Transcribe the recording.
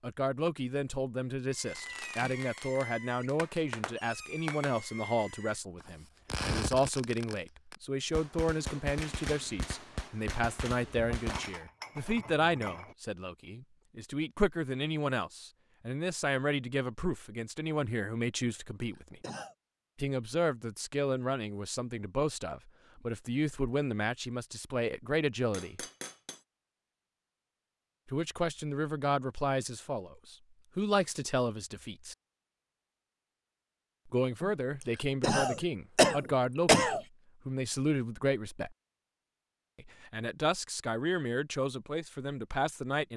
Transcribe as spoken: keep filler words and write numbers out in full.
Utgard Loki then told them to desist, adding that Thor had now no occasion to ask anyone else in the hall to wrestle with him. It was also getting late, so he showed Thor and his companions to their seats, and they passed the night there in good cheer. "The feat that I know," said Loki, "is to eat quicker than anyone else, and in this I am ready to give a proof against anyone here who may choose to compete with me." King observed that skill in running was something to boast of, but if the youth would win the match, he must display great agility. To which question the river god replies as follows: "Who likes to tell of his defeats?" Going further, they came before the king, Utgard Loki, whom they saluted with great respect. And at dusk, Skrymir chose a place for them to pass the night in